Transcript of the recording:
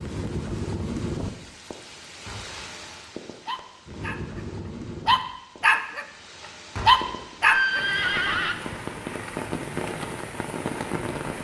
(no speech)